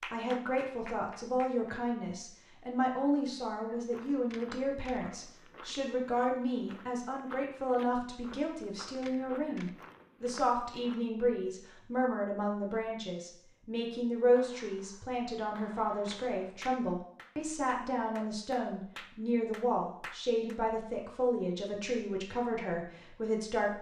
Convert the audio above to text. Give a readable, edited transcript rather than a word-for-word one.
I had grateful thoughts of all your kindness, and my only sorrow was that you and your dear parents should regard me as ungrateful enough to be guilty of stealing your ring. The soft evening breeze murmured among the branches, making the rose trees planted on her father's grave tremble. Mary sat down on the stone near the wall, shaded by the thick foliage of a tree which covered her with its dark